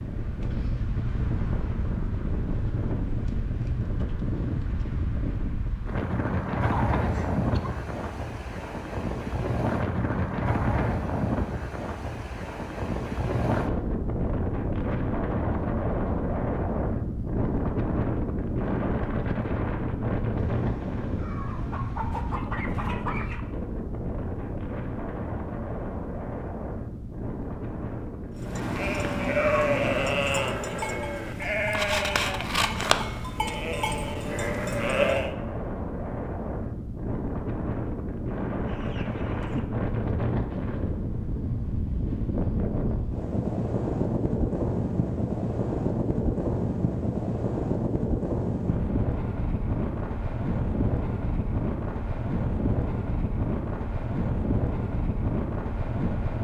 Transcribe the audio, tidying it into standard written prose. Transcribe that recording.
(no speech)